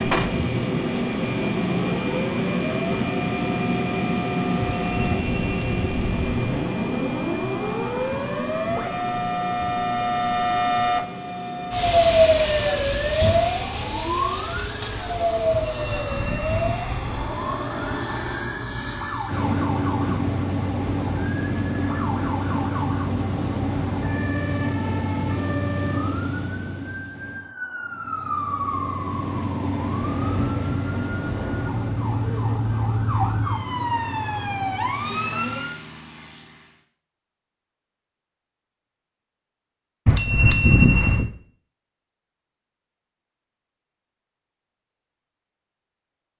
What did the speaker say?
(no speech)